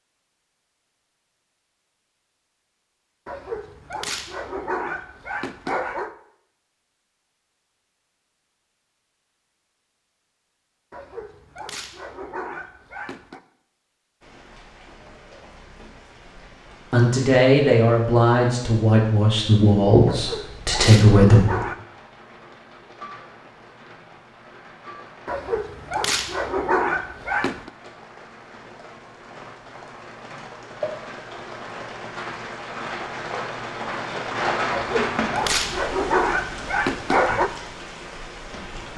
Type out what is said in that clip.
And today they are obliged to whitewash the walls to take away the